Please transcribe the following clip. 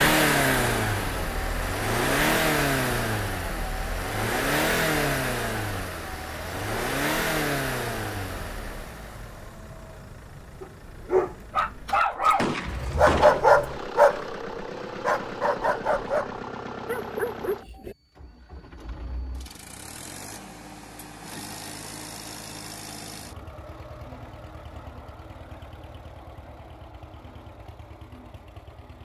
(no speech)